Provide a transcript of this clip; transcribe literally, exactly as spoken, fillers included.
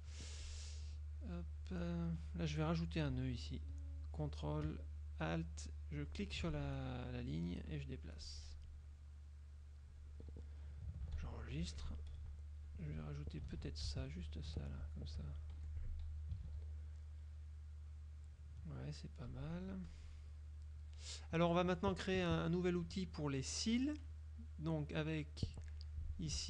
Hop, euh, là je vais rajouter un nœud ici. contrôle alt, je clique sur la, la ligne et je déplace. J'enregistre. Je vais rajouter peut-être ça, juste ça là, comme ça. Ouais, c'est pas mal. Alors on va maintenant créer un, un nouvel outil pour les cils. Donc avec ici